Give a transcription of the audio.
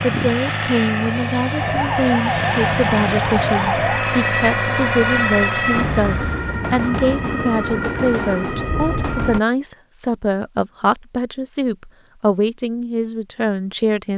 The day came when the rabbit had learned to take the badger fishing. He kept the wooden boat himself, and gave the badger the clay boat, what with a nice supper of hot badger soup awaiting his return cheered him.